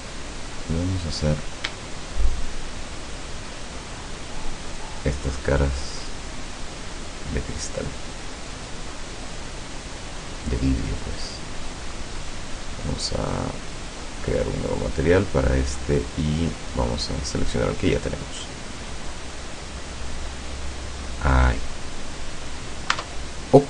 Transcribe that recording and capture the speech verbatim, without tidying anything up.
Vamos a hacer estas caras de cristal, de vidrio. Pues vamos a crear un nuevo material para este y vamos a seleccionar el que ya tenemos. Ahí. Ok,